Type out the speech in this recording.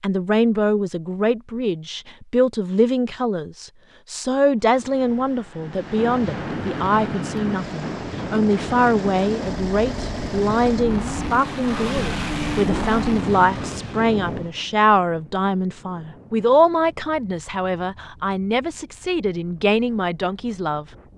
and the rainbow was a great bridge built of living colours, so dazzling and wonderful that beyond it the eye could see nothing, only far away a great, blinding, sparkling glory, where the fountain of light sprang up in a shower of diamond fire. With all my kindness, however, I never succeeded in gaining my donkey's love.